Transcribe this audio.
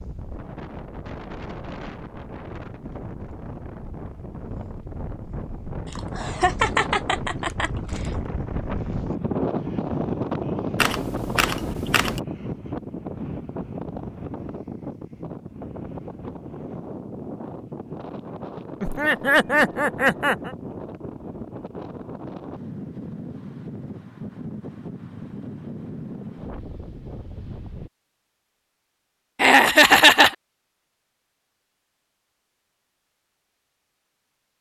(no speech)